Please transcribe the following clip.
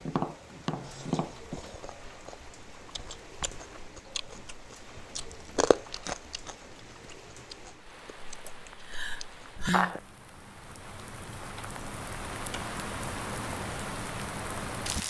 (no speech)